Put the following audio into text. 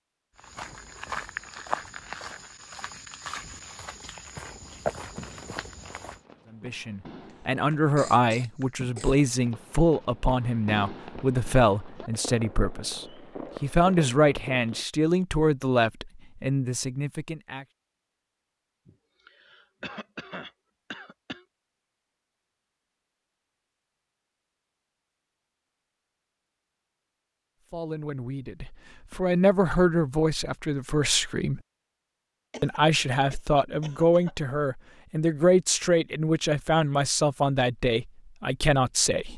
Ambition, and under her eye, which was blazing full upon him now with a fell and steady purpose, he found his right hand stealing toward the left in the significant act. Fallen when we did, for I never heard her voice after the first scream, and I should have thought of going to her in the great strait in which I found myself on that day, I cannot say.